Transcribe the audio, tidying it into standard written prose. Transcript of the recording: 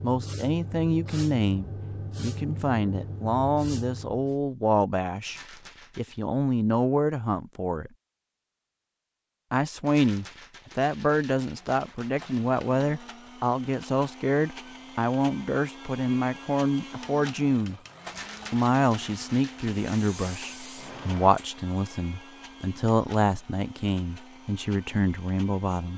Most anything you can name, you can find it along this old Wabash, if you only know where to hunt for it. I swaney, if that bird doesn't stop predicting wet weather, I'll get so scared I won't durst put in my corn afore June." For a mile she sneaked through the underbrush and watched and listened, until at last night came, and she returned to Rainbow Bottom.